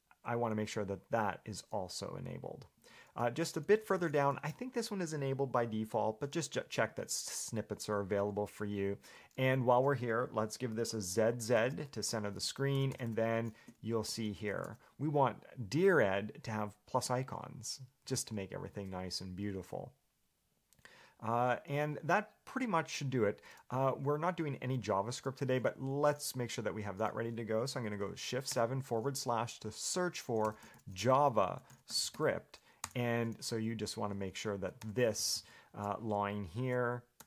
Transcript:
I want to make sure that that is also enabled. Just a bit further down, I think this one is enabled by default, but just check that snippets are available for you. And while we're here, let's give this a ZZ to center the screen, and then you'll see here, we want Dear Ed to have plus icons, just to make everything nice and beautiful. And that pretty much should do it. We're not doing any JavaScript today, but let's make sure that we have that ready to go. So I'm going to go Shift7/ to search for JavaScript. And so you just want to make sure that this line here